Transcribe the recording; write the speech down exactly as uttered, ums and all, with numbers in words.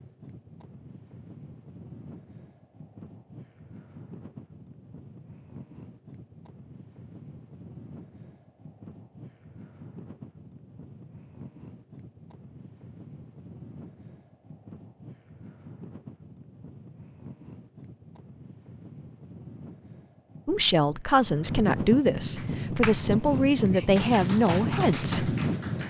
Blue-shelled cousins cannot do this, for the simple reason that they have no heads.